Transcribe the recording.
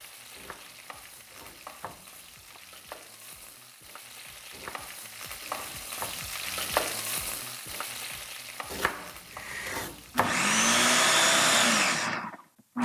(no speech)